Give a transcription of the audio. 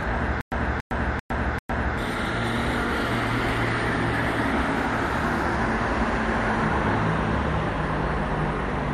(no speech)